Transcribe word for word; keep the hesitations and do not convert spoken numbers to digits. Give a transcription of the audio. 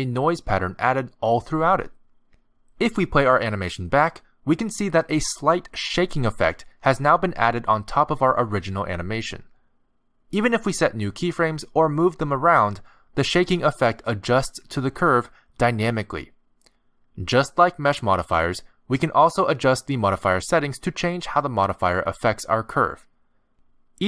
a noise pattern added all throughout it. If we play our animation back, we can see that a slight shaking effect has now been added on top of our original animation. Even if we set new keyframes or move them around, the shaking effect adjusts to the curve dynamically. Just like mesh modifiers, we can also adjust the modifier settings to change how the modifier affects our curve.